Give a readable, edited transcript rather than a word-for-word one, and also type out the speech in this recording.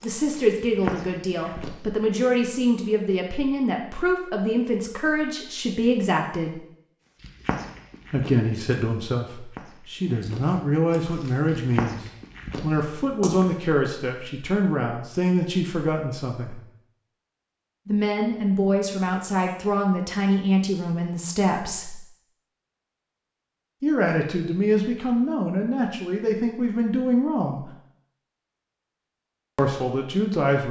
The sisters giggled a good deal, but the majority seemed to be of the opinion that proof of the infant's courage should be exacted. Again he said to himself, "She does not realize what marriage means." When her foot was on the carrot step, she turned round, saying that she had forgotten something. The men and boys from outside thronged the tiny anteroom and the steps. "Your attitude to me has become known, and naturally they think we've been doing wrong." Morsel that Jude's eyes